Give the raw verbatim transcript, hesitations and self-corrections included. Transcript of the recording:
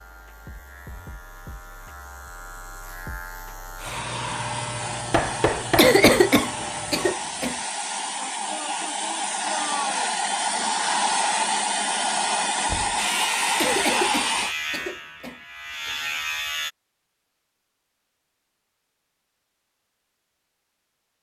(no speech)